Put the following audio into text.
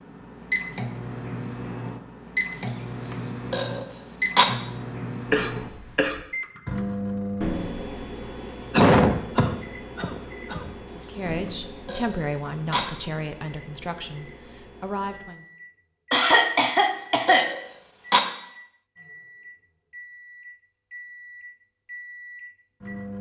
His carriage, a temporary one, not the chariot under construction, arrived when...